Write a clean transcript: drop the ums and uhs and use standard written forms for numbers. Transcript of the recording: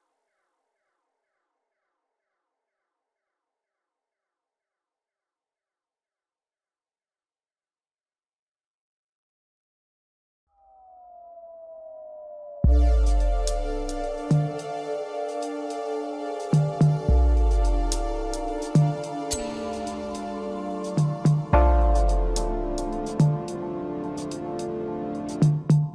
(no speech)